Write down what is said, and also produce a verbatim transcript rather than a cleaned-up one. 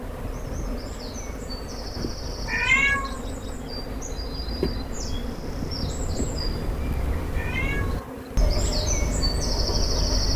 (no speech)